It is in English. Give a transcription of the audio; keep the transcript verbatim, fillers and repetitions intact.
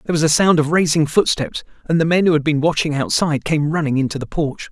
There was a sound of racing footsteps, and the men who had been watching outside came running into the porch.